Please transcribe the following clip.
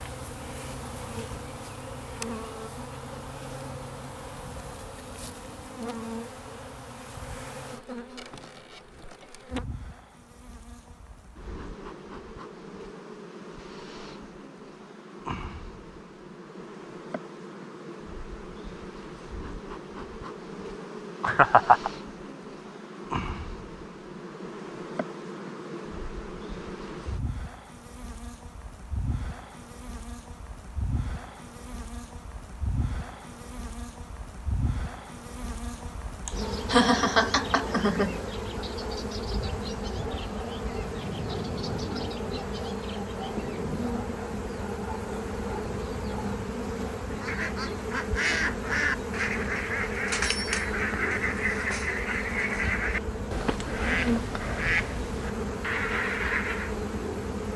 (no speech)